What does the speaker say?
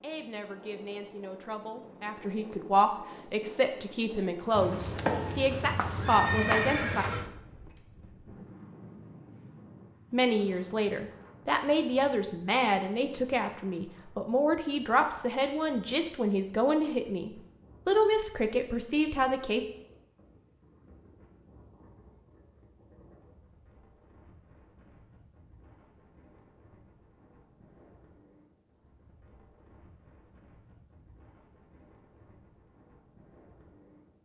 Abe never give Nancy no trouble after he could walk, except to keep him in clothes. The exact spot was identified many years later. That made the others mad, and they took after me, but 'Mord' he drops the head one jist when he's goin' to hit me." Little Miss Cricket perceived how the case